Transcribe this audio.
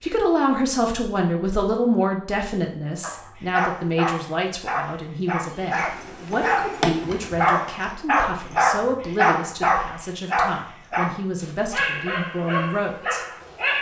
She could allow herself to wonder with a little more definiteness, now that the Major's lights were out and he was abed, what it could be which rendered Captain Puffin so oblivious to the passage of time when he was investigating Roman roads.